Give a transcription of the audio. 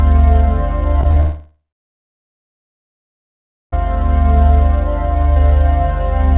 (no speech)